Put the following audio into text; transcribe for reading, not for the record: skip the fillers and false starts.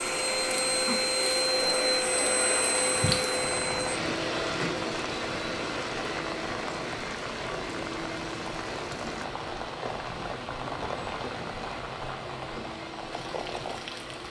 (no speech)